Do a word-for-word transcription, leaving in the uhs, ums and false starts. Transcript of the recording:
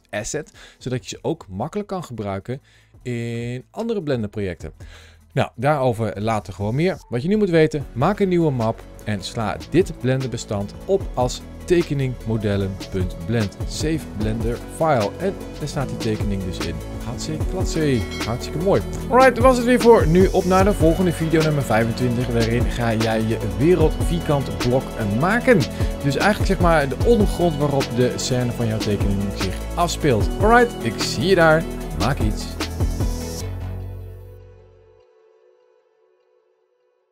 asset, zodat je ze ook makkelijk kan gebruiken in andere Blender projecten. Nou, daarover later gewoon meer. Wat je nu moet weten, maak een nieuwe map en sla dit Blender bestand op als tekeningmodellen.blend. Save Blender file. En daar staat die tekening dus in. Hartstikke klasse. Hartstikke mooi. Alright, dat was het weer voor nu. Op naar de volgende video nummer vijfentwintig. Waarin ga jij je wereld vierkant blok maken. Dus eigenlijk zeg maar de ondergrond waarop de scène van jouw tekening zich afspeelt. Alright, ik zie je daar. Maak iets.